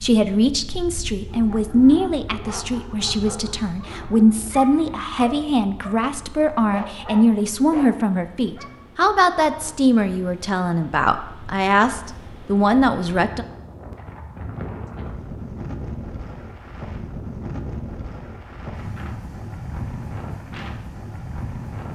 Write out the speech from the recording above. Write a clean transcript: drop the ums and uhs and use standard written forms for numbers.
She had reached King Street and was nearly at the street where she was to turn, when suddenly a heavy hand grasped her arm and nearly swung her from her feet. "How about that steamer you were telling about?" I asked. "The one that was wrecked?"